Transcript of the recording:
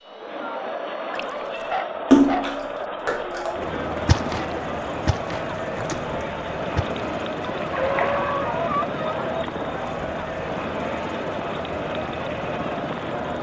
(no speech)